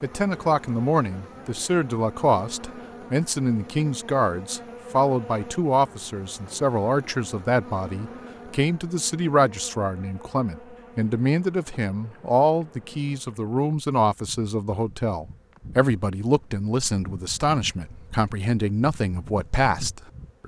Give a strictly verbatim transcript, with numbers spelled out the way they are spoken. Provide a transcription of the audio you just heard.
At ten o'clock in the morning, the Sieur de Lacoste, ensign in the King's Guards, followed by two officers and several archers of that body, came to the city registrar named Clement, and demanded of him all the keys of the rooms and offices of the hotel. Everybody looked and listened with astonishment, comprehending nothing of what passed.